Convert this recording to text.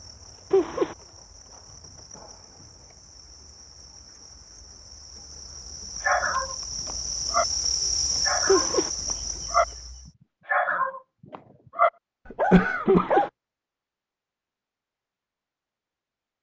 (no speech)